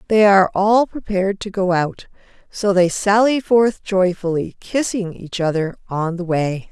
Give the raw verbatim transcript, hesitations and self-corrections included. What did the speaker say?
They are all prepared to go out, so they sally forth joyfully, kissing each other on the way.